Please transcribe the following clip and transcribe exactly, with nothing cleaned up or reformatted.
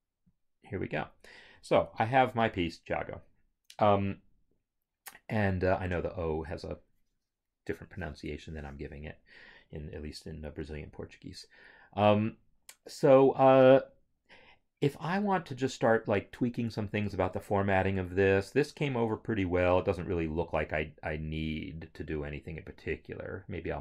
here we go. So I have my piece, Jago. Um, and uh, I know the O has a different pronunciation than I'm giving it, in at least in uh, Brazilian Portuguese. Um, so uh, if I want to just start like tweaking some things about the formatting of this, this came over pretty well. It doesn't really look like I, I need to do anything in particular. Maybe I'll